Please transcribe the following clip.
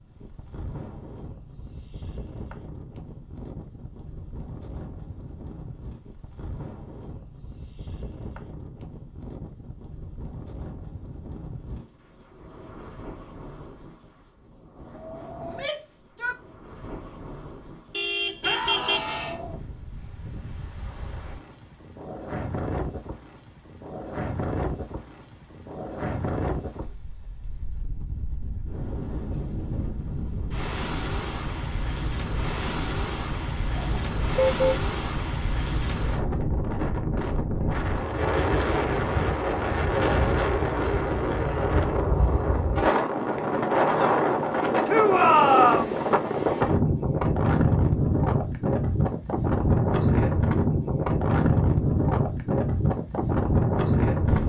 (no speech)